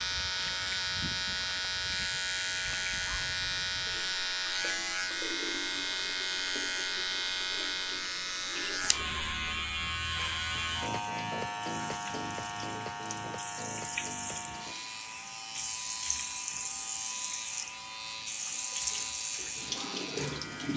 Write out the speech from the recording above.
(no speech)